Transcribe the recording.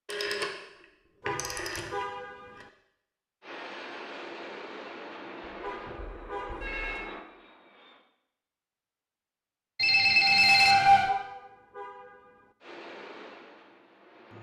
(no speech)